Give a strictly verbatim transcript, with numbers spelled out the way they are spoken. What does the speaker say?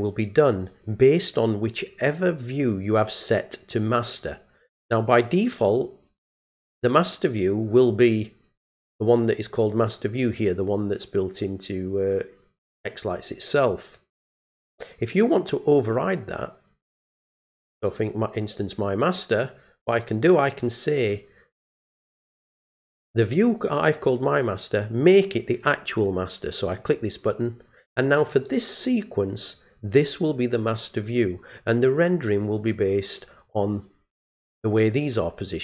will be done based on whichever view you have set to master. Now by default, the master view will be the one that is called master view here, the one that's built into uh, Xlights itself. If you want to override that, so think my instance my master, what I can do, I can say the view I've called my master, make it the actual master. So I click this button, and now for this sequence, this will be the master view, and the rendering will be based on the way these are positioned.